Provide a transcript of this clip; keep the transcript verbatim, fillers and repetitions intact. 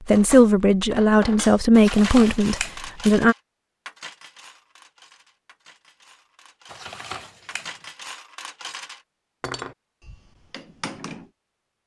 Then Silverbridge allowed himself to make an appointment, and an